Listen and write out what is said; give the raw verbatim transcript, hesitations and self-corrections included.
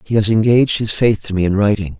He has engaged his faith to me in writing.